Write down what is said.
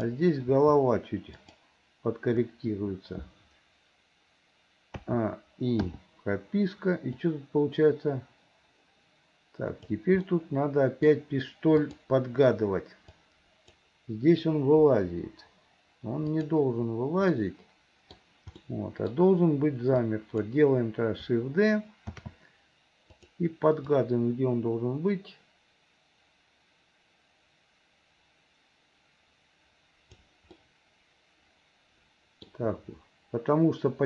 А здесь голова чуть подкорректируется. И прописка. И что тут получается? Так, теперь тут надо опять пистоль подгадывать. Здесь он вылазит. Он не должен вылазить. Вот, а должен быть замертво. Делаем тогда Shift-D. И подгадываем, где он должен быть. Так, потому что